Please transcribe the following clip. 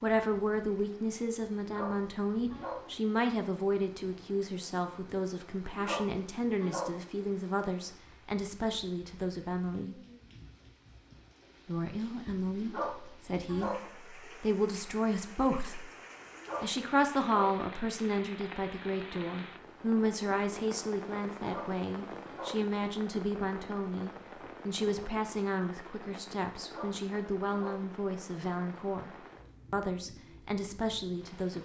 Whatever were the weaknesses of Madame Montoni, she might have avoided to accuse herself with those of compassion and tenderness to the feelings of others, and especially to those of Emily. "You are ill, Emily," said he; "they will destroy us both." As she crossed the hall, a person entered it by the great door, whom, as her eyes hastily glanced that way, she imagined to be Montoni, and she was passing on with quicker steps, when she heard the well-known voice of Valancourt. Others, and especially to those of